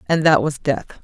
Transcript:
and that was death.